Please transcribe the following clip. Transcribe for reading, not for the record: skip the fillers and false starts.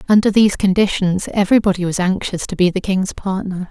Under these conditions, everybody was anxious to be the king's partner.